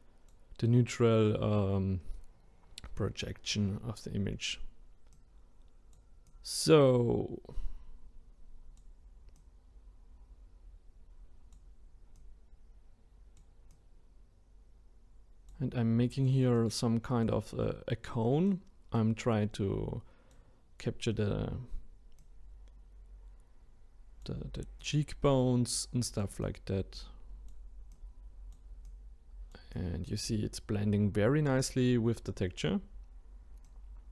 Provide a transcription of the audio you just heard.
the neutral projection of the image. So and I'm making here some kind of a cone. I'm trying to capture the cheekbones and stuff like that. And you see it's blending very nicely with the texture.